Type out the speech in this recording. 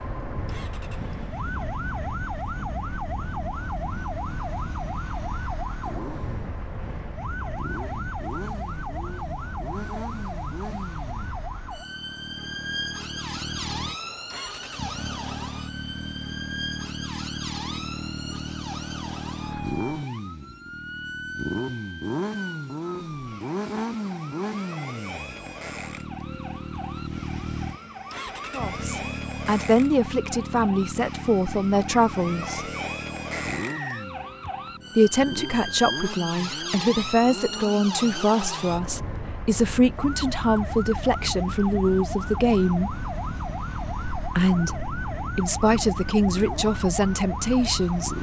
And then the afflicted family set forth on their travels. The attempt to catch up with life, and with affairs that go on too fast for us, is a frequent and harmful deflection from the rules of the game. And, in spite of the king's rich offers and temptations,